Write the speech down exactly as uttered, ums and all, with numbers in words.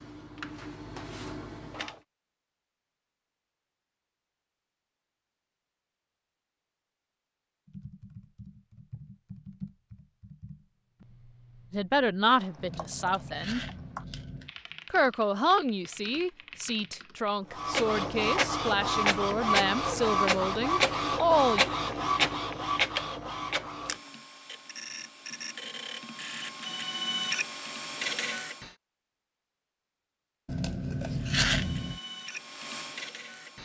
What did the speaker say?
It had better not have been to Southend. Kirkle hung, you see. Seat, trunk, sword case, flashing board, lamp, silver molding. All...